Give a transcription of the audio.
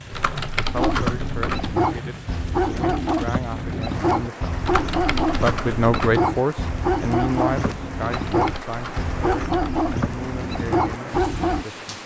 The fellow hurried first, waited, sprang off again, then fell, but with no great force, and meanwhile the sky swept blank with spray, and the moon appeared dim in the distance.